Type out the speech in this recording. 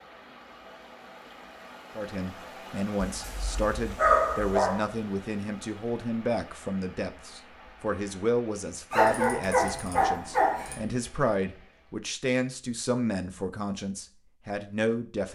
him, and once started, there was nothing within him to hold him back from the depths, for his will was as flabby as his conscience, and his pride, which stands to some men for conscience, had no definite